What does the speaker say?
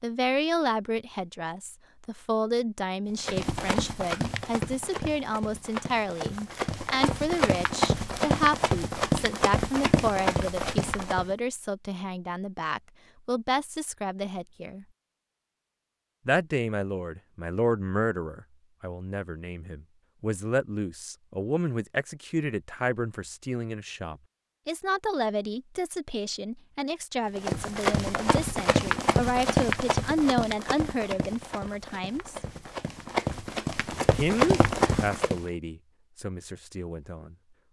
The very elaborate headdress, the folded diamond-shaped French hood, has disappeared almost entirely, and for the rich, the half-hoop, set back from the forehead with a piece of velvet or silk to hang down the back, will best describe the headgear. That day my lord murderer, I will never name him, was let loose. A woman was executed at Tyburn for stealing in a shop. Is not the levity, dissipation, and extravagance of the women of this century arrived to a pitch unknown and unheard of in former times? Him? Asked the lady. So Mr. Steele went on.